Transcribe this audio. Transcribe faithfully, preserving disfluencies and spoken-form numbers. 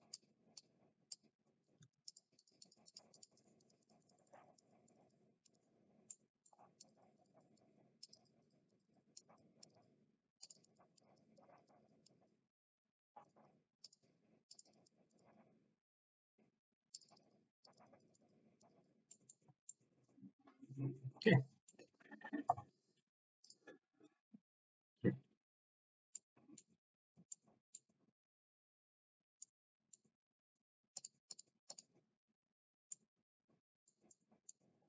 Okay. Okay.